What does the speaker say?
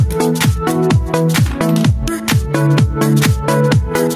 (no speech)